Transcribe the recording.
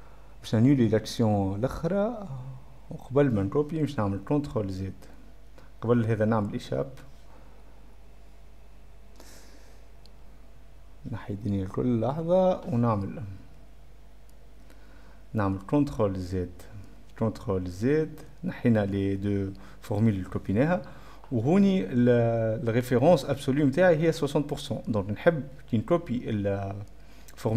باش نانيو ليلاكسيون الاخرى، وقبل ما نكوبي باش نعمل كونترول زد. قبل هذا نعمل إيشاب، نحي الدنيا كل لحظة ونعمل كونترول زد. نحينا لي دو فورميل اللي كوبيناها، وهوني الريفيرونس ابسوليو نتاعي هي 60%. دونك نحب كي نكوبي